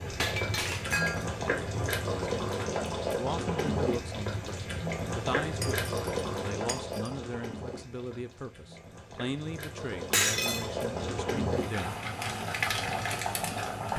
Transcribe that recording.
often overlook something, with eyes which, while they lost none of their inflexibility of purpose, plainly betrayed the admiration of the strength of dinner.